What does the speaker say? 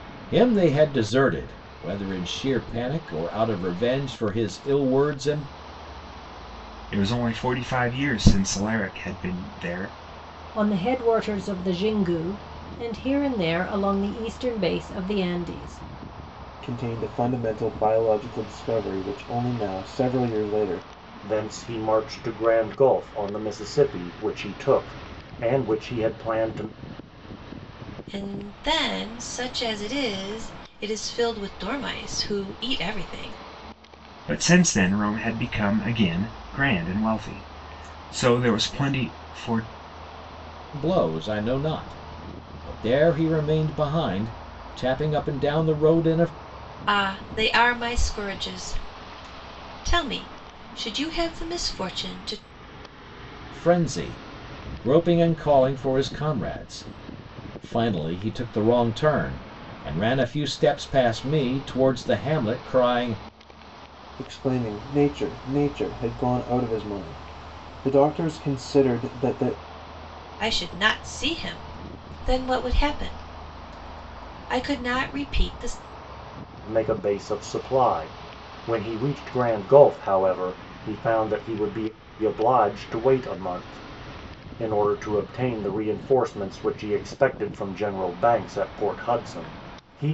Him they had deserted, whether in sheer panic or out of revenge for his ill words and... It was only 45 years since Alaric had been there. On the headwaters of the Xingu, and here and there along the eastern base of the Andes. Contained a fundamental biological discovery which only now, several years later... Thence he marched to Grand Gulf on the Mississippi, which he took, and which he had planned to... And then, such as it is filled with dormice, who eat everything. But since then, Rome had become, again, grand and wealthy. So there was plenty for... blows, I know not. But there he remained behind, tapping up and down the road in a... Ah, they are my scourges. Tell me, should you have the misfortune to... Frenzy, groping and calling for his comrades. Finally he took the wrong turn, and ran a few steps past me towards the hamlet, crying... exclaiming, nature, nature, had gone out of his mind. The doctors considered that I should not see him. Then what would happen? I could not repeat this... make a base of supply. When he reached Grand Gulf, however, he found that he would be obliged to wait a month in order to obtain the reinforcements which he expected from General Banks at Port Hudson.